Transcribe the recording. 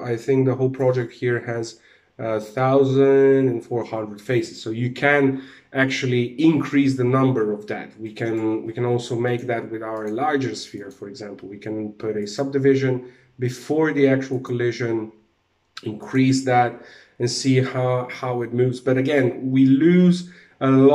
I think the whole project here has 1,400 faces, so you can actually increase the number of that. We can also make that with our larger sphere. For example, we can put a subdivision before the actual collision, increase that and see how it moves. But again, we lose a lot